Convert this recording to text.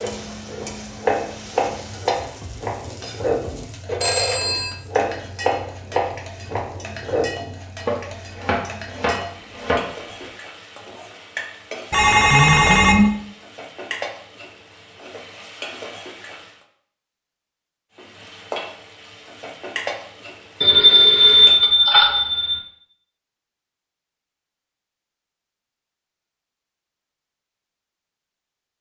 (no speech)